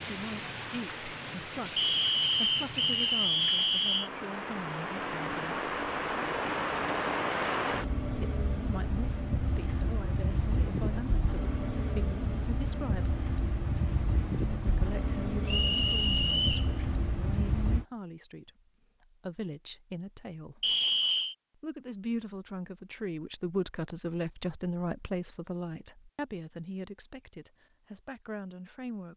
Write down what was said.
Right. Hey, and Fluff. And Fluffy took his arm against the helmet drawn home in dressmaker's. It might not be so, I dare say, if I've understood everything you describe. Recollect how you rather scorned my description of a lane in Harley Street. A village in a tale. Look at this beautiful trunk of a tree which the woodcutters have left just in the right place for the light. Shabbier than he had expected, as background and framework